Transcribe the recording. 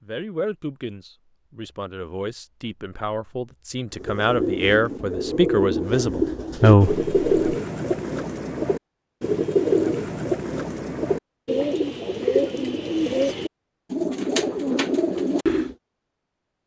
"Very well, Tompkins," responded a voice, deep and powerful, that seemed to come out of the air, for the speaker was invisible. "Oh."